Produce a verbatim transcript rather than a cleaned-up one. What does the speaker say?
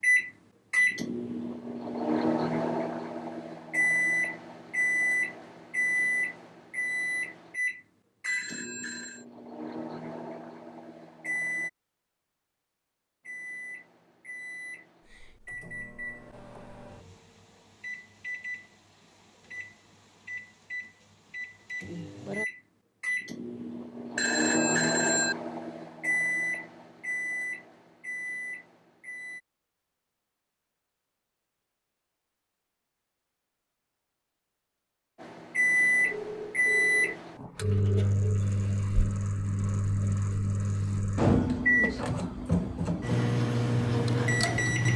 (no speech)